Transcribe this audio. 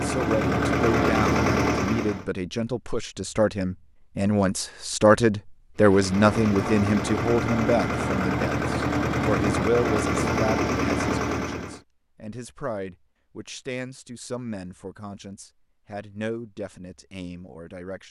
so ready to go down, he needed but a gentle push to start him, and once started, there was nothing within him to hold him back from the depths, for his will was as flat as his conscience, and his pride, which stands to some men for conscience, had no definite aim or direction.